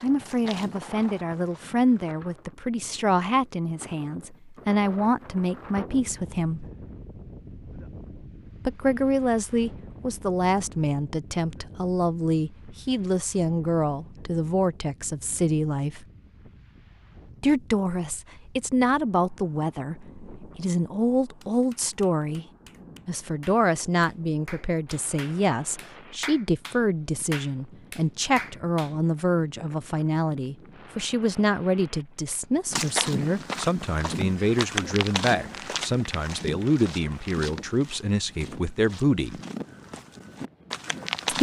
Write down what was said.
I'm afraid I have offended our little friend there with the pretty straw hat in his hands, and I want to make my peace with him." But Gregory Leslie was the last man to tempt a lovely, heedless young girl to the vortex of city life. "Dear Doris, it's not about the weather. It is an old, old story." As for Doris not being prepared to say yes, she deferred decision and checked Earl on the verge of a finality, for she was not ready to dismiss her suitor. Sometimes the invaders were driven back. Sometimes they eluded the Imperial troops and escaped with their booty.